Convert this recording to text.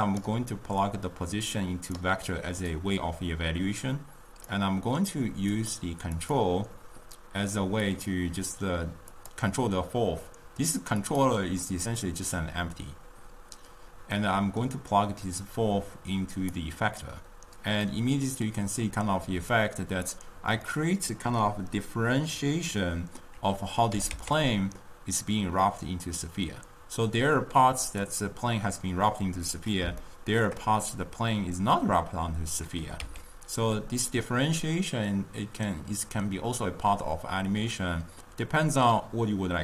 I'm going to plug the position into vector as a way of evaluation, and I'm going to use the control as a way to just control the fourth. This controller is essentially just an empty, and I'm going to plug this fourth into the factor, and immediately you can see kind of the effect that I create kind of differentiation of how this plane is being wrapped into sphere. So there are parts that the plane has been wrapped into sphere. There are parts the plane is not wrapped onto sphere. So this differentiation, it can be also a part of animation. Depends on what you would like